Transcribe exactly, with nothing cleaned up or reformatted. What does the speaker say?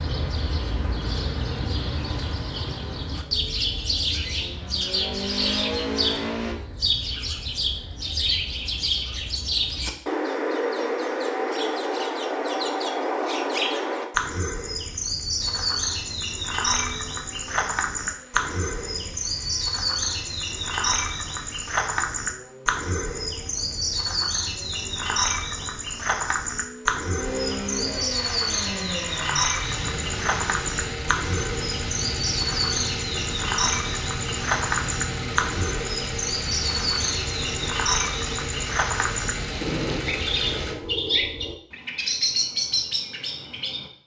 (no speech)